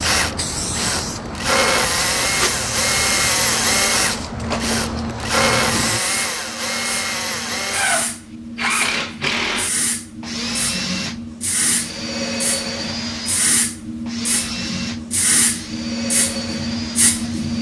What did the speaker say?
(no speech)